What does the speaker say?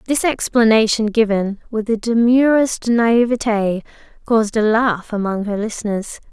This explanation, given with the demurest naivete, caused a laugh among her listeners.